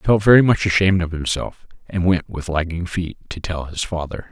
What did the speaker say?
felt very much ashamed of himself, and went with lagging feet to tell his father.